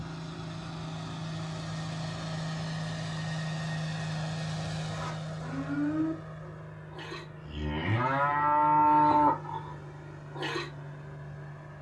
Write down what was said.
(no speech)